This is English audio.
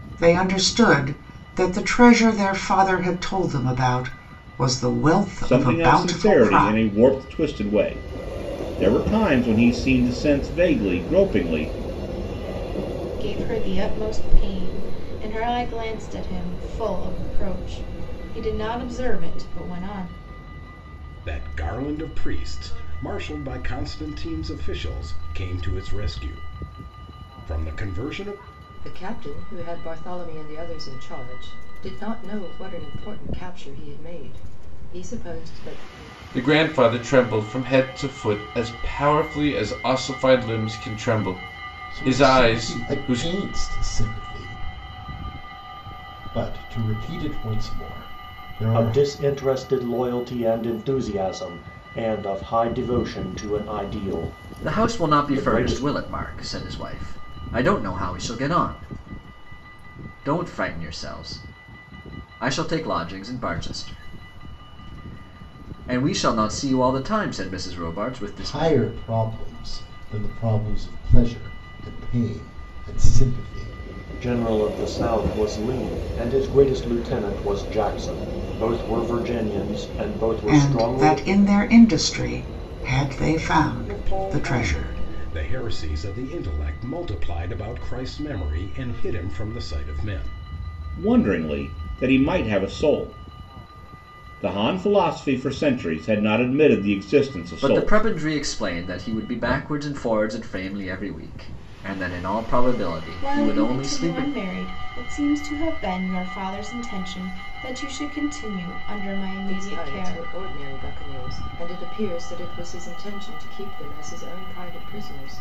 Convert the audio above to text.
They understood that the treasure their father had told them about was the wealth of a bountiful crop. Something of sincerity in a warped, twisted way. There were times when he seemed to sense vaguely, gropingly. Gave her the utmost pain, and her eye glanced at him, full of reproach. He did not observe it, but went on. That garland of priests, marshaled by Constantine's officials, came to its rescue. From the conversion of... The captain, who had Bartholomew and the others in charge, did not know what an important capture he had made. He supposed that... The grandfather trembled from head to foot as powerfully as ossified limbs can tremble. His eyes... Against sympathy. But, to repeat it once more, there are... Of disinterested loyalty and enthusiasm, and of high devotion to an ideal. The house will not be furnished, will it, Mark? Said his wife. I don't know how we shall get on. Don't frighten yourselves. I shall take lodgings in Barchester. And we shall not see you all the time, said Mrs. Robarts with dismay. Higher problems than the problems of pleasure and pain and sympathy. General of the South was Lee, and his greatest lieutenant was Jackson. Both were Virginians, and both were strongly... And that in their industry had they found the treasure. The heresies of the intellect multiplied about Christ's memory and hid him from the sight of men. Wonderingly, that he might have a soul. The Han philosophy for centuries had not admitted the existence of souls. But the Prebendary explained that he would be backwards and forwards at Framley every week, and that in all probability he would only sleep... While you continue unmarried, it seems to have been your father's intention that you should continue under my immediate care. These were ordinary buccaneers, and it appears that it was his intention to keep them as his own private prisoners.